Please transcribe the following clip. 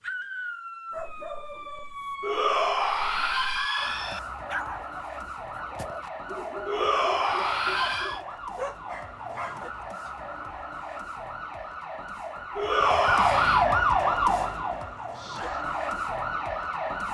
(no speech)